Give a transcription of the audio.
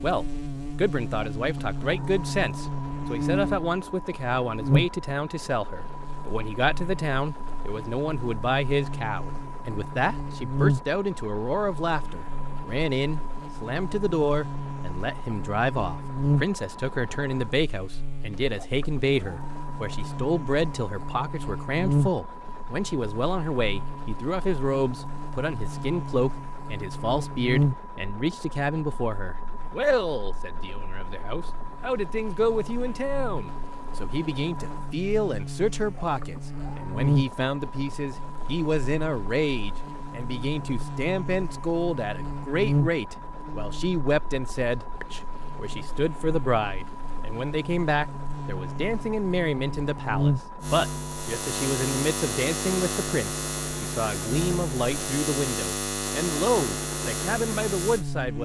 Well, Gudbrand thought his wife talked right good sense, so he set off at once with the cow on his way to town to sell her. But when he got to the town, there was no one who would buy his cow. And with that, she burst out into a roar of laughter, ran in, slammed to the door, and let him drive off. The princess took her turn in the bakehouse and did as Hagen bade her, where she stole bread till her pockets were crammed full. When she was well on her way, he threw off his robes, put on his skin cloak and his false beard, and reached the cabin before her. "Well," said the owner of the house, "how did things go with you in town?" So he began to feel and search her pockets, and when he found the pieces, he was in a rage, and began to stamp and scold at a great rate, while she wept and said, where she stood for the bride. And when they came back, there was dancing and merriment in the palace. But just as she was in the midst of dancing with the prince, she saw a gleam of light through the window, and lo, the cabin by the woodside was